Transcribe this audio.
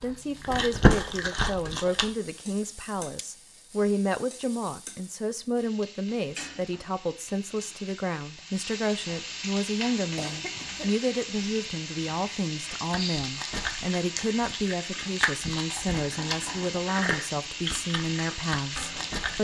Since he fought his way through the foe and broke into the king's palace, where he met with Jamak, and so smote him with the mace that he toppled senseless to the ground. Mr. Groshut, who was a younger man, knew that it behooved him to be all things to all men, and that he could not be efficacious among sinners unless he would allow himself to be seen in their paths.